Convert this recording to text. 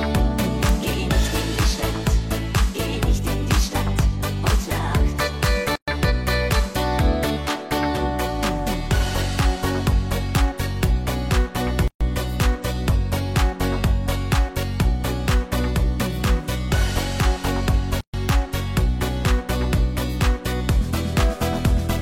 (no speech)